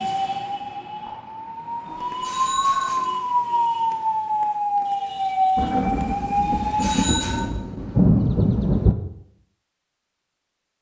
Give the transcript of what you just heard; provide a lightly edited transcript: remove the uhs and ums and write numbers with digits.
(no speech)